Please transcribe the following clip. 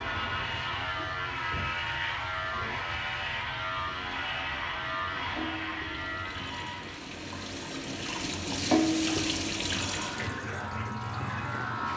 (no speech)